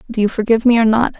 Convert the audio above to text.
Do you forgive me or not?